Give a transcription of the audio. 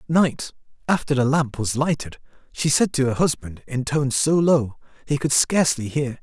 Night, after the lamp was lighted, she said to her husband in tones so low he could scarcely hear,